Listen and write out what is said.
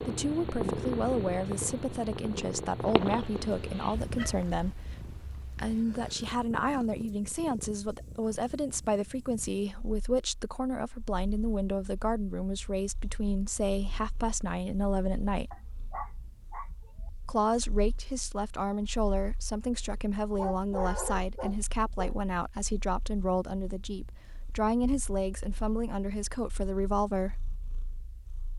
The two were perfectly well aware of the sympathetic interest that old Mappy took in all that concerned them, and that she had an eye on their evening seances was evidenced by the frequency with which the corner of her blind in the window of the garden room was raised between, say, 9:30 and 11 at night. Claus raked his left arm and shoulder, something struck him heavily along the left side, and his cap light went out as he dropped and rolled under the jeep, drawing in his legs and fumbling under his coat for the revolver.